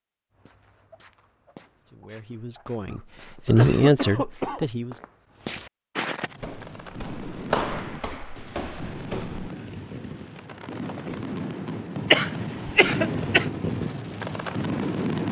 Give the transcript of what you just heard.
to where he was going, and he answered that he was